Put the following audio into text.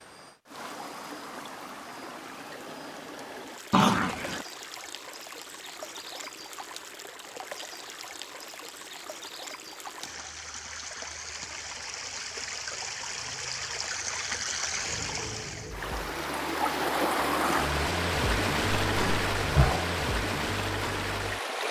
(no speech)